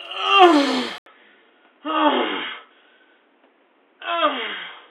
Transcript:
(no speech)